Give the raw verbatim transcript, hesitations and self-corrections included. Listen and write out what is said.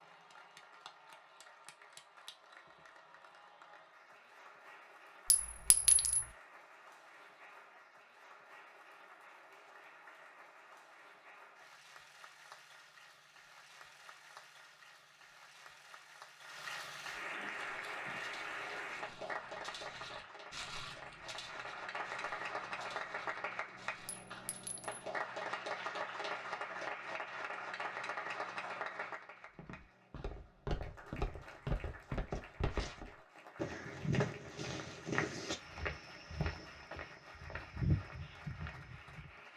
(no speech)